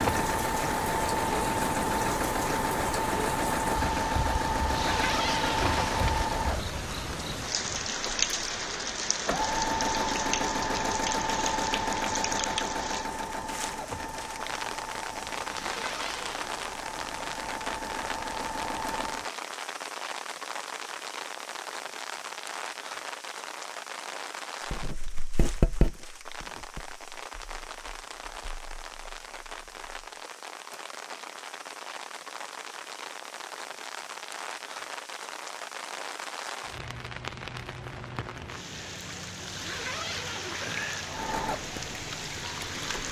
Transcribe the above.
(no speech)